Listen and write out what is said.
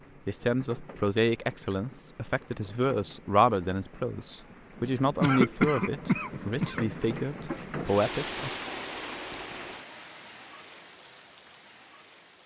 His sense of prosaic excellence affected his verse rather than his prose, which is not only fervid, richly figured, poetic,